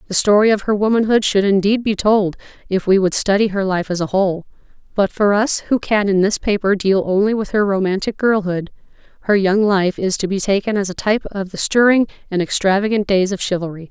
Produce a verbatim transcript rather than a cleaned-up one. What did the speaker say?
The story of her womanhood should indeed be told if we would study her life as a whole. But for us, who can in this paper deal only with her romantic girlhood, her young life is to be taken as a type of the stirring and extravagant days of chivalry.